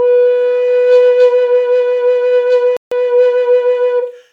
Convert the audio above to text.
(no speech)